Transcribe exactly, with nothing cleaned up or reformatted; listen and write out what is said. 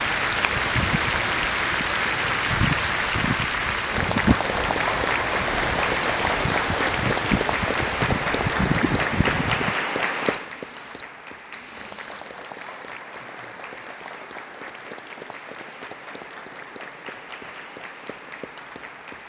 (no speech)